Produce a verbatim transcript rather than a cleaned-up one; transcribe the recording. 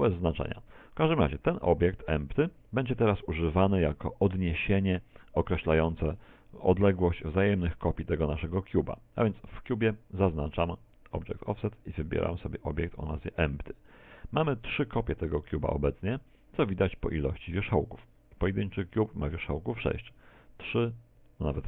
bez znaczenia. W każdym razie ten obiekt empty będzie teraz używany jako odniesienie określające odległość wzajemnych kopii tego naszego cube'a. A więc w cubie zaznaczam object offset i wybieram sobie obiekt o nazwie empty. Mamy trzy kopie tego cube'a obecnie, co widać po ilości wierzchołków. Pojedynczy cube ma wierzchołków sześć. trzy, nawet